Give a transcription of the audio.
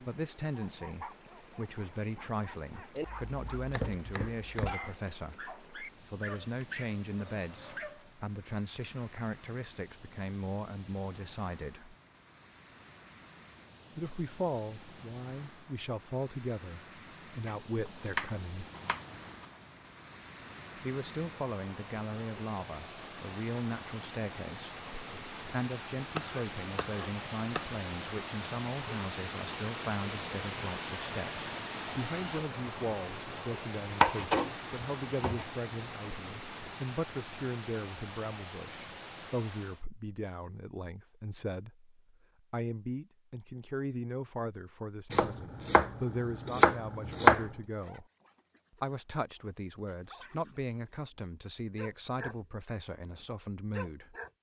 But this tendency, which was very trifling, could not do anything to reassure the professor, for there was no change in the beds, and the transitional characteristics became more and more decided. But if we fall, why, we shall fall together, and outwit their cunning. He was still following the gallery of lava, a real natural staircase, and as gently sloping as those inclined planes which in some old houses are still found instead of flights of steps. Behind one of these walls, broken down in places, but held together with straggling ivy, and buttressed here and there with a bramble bush, Elvir put me down at length, and said, I am beat, and can carry thee no farther for this present, though there is not now much farther to go. I was touched with these words, not being accustomed to see the excitable professor in a softened mood.